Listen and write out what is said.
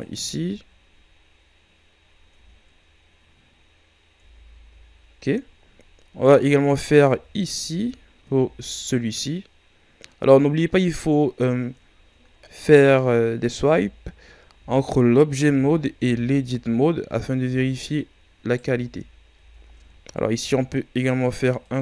ici. Ok. On va également faire ici pour celui-ci. Alors n'oubliez pas, il faut faire des swipes entre l'objet mode et l'edit mode afin de vérifier la qualité. Alors ici on peut également faire un